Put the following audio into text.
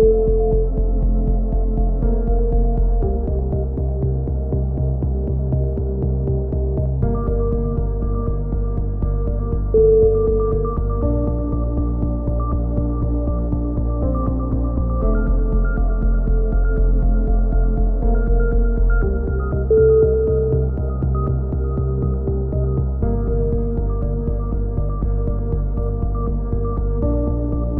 (no speech)